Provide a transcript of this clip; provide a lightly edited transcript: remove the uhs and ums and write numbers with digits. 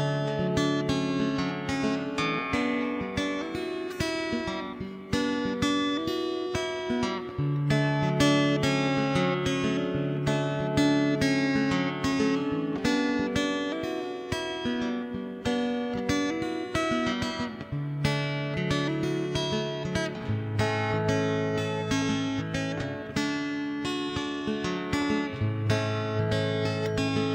(no speech)